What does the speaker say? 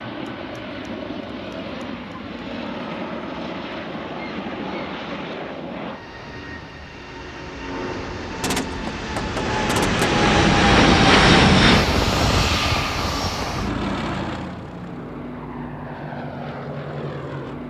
(no speech)